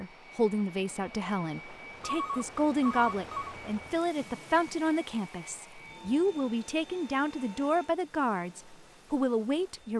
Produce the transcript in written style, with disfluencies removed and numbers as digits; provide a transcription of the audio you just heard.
holding the vase out to Helen. Take this golden goblet and fill it at the fountain on the campus. You will be taken down to the door by the guards, who will await your